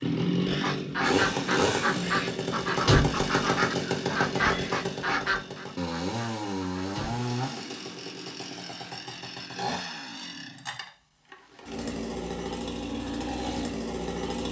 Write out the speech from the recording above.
(no speech)